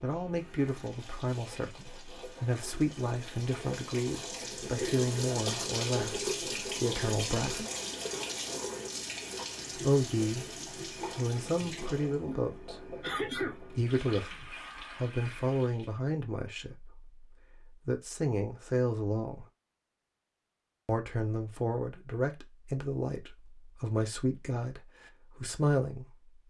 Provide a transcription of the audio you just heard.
that all make beautiful the primal circle, and have sweet life in different degrees, by feeling more or less the eternal breath. O ye, who in some pretty little boat, eager to lift, have been following behind my ship, that singing sails along, or turn them forward direct into the light of my sweet guide, who smiling